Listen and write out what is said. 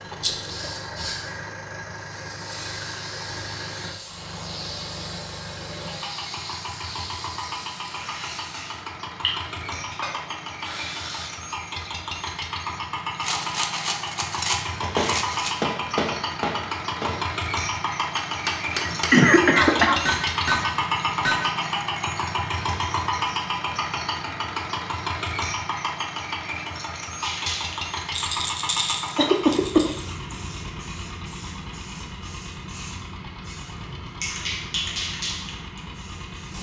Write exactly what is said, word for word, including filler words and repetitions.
(no speech)